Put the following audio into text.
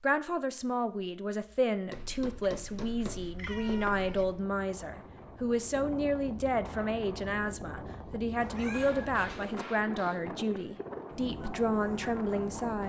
Grandfather Smallweed was a thin, toothless, wheezy, green-eyed old miser, who was so nearly dead from age and asthma that he had to be wheeled about by his granddaughter Judy. Deep-drawn, trembling sighs